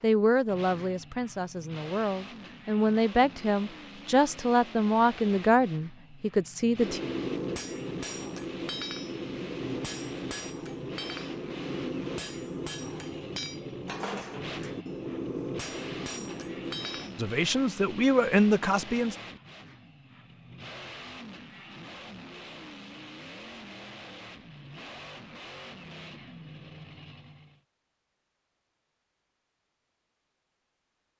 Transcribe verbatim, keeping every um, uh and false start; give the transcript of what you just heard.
They were the loveliest princesses in the world, and when they begged him just to let them walk in the garden, he could see the tears. Observations that we were in the Caspian.